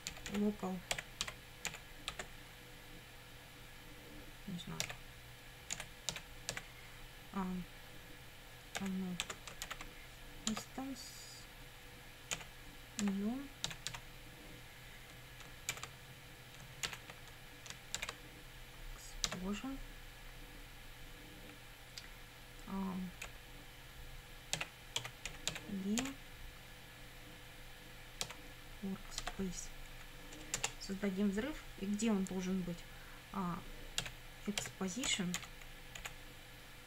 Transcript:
Он упал. Не знаю. Instance new. Explosion. Game Workspace. Создадим взрыв. И где он должен быть? Exposition.